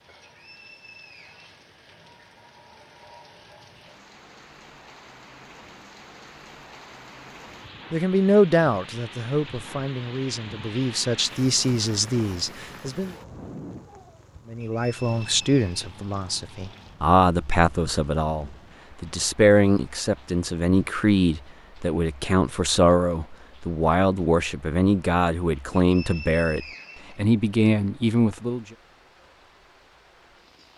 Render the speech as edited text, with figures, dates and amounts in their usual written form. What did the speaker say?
There can be no doubt that the hope of finding reason to believe such theses as these has been many lifelong students of philosophy. Ah, the pathos of it all. The despairing acceptance of any creed that would account for sorrow, the wild worship of any god who had claimed to bear it. And he began, even with little